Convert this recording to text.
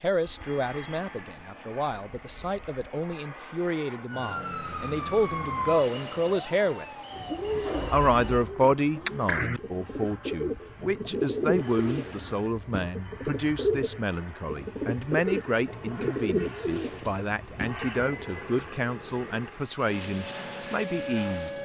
Harris drew out his map again after a while, but the sight of it only infuriated the mob, and they told him to go and curl his hair with it. Are either of body, mind, or fortune, which, as they wound the soul of man, produce this melancholy, and many great inconveniences, by that antidote of good counsel and persuasion, may be eased